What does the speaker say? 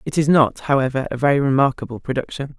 It is not, however, a very remarkable production.